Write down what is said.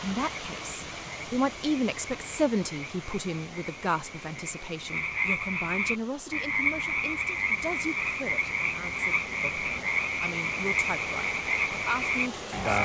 In that case, we might even expect 70, he put in with a gasp of anticipation. Your combined generosity and commercial instinct does you credit, I answered. I mean, your typewriter. Asked me to